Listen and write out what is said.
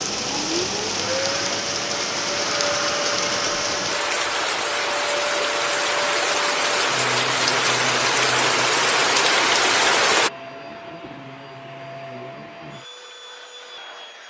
(no speech)